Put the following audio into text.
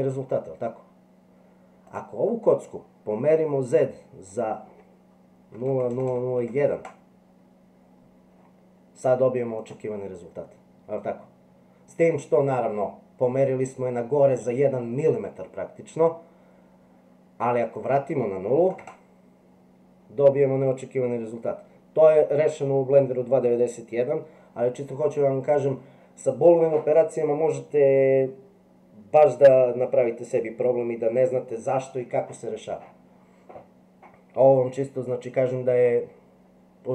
rezultate, ali tako? Ako ovu kocku pomerimo Z za 0,001, sad dobijemo očekivani rezultat, ali tako? S tim što, naravno, pomerili smo je na gore za 1 mm praktično, ali ako vratimo na 0, dobijemo neočekivani rezultat. To je rešeno u Blenderu 2.91, ali čisto hoću vam kažem, sa bolovim operacijama možete baš da napravite sebi problem i da ne znate zašto i kako se rešava. Ovo vam čisto znači kažem da je